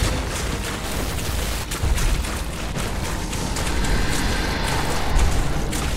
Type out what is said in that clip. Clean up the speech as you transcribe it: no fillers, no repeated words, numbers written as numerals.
(no speech)